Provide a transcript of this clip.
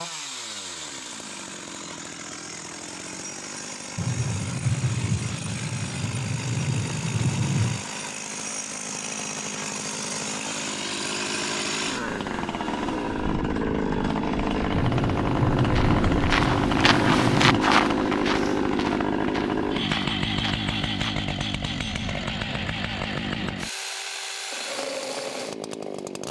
(no speech)